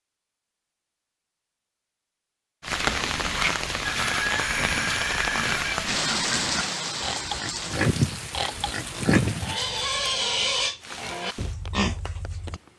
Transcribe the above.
(no speech)